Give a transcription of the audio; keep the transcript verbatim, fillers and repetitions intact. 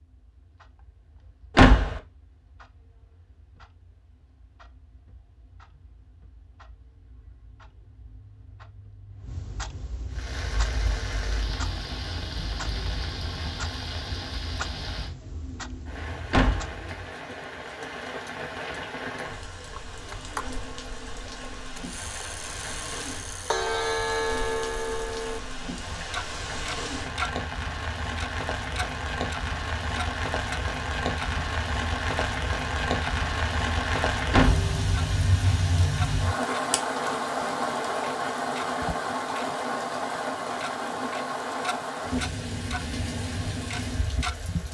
(no speech)